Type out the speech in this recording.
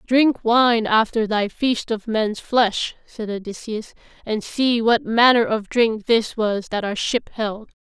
"Drink wine after thy feast of men's flesh," said Odysseus, "and see what manner of drink this was that our ship held."